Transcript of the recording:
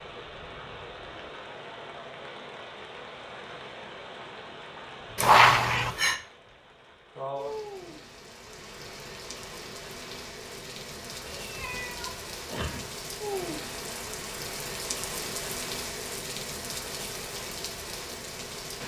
(no speech)